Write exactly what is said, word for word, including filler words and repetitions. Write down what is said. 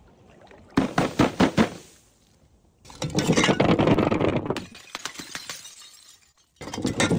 (no speech)